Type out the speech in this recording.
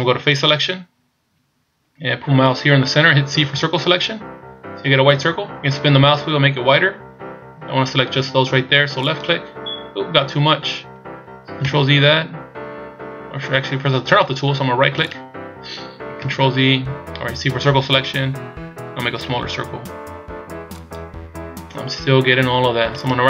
We'll go to face selection. And put mouse here in the center, hit C for circle selection. So you get a white circle. You can spin the mouse wheel, make it wider. I want to select just those right there, so left click. Oop, got too much. Control Z that. Or should I actually press turn off the tool, so I'm going to right click. Control Z. Alright, C for circle selection. I'll make a smaller circle. I'm still getting all of that. So I'm going to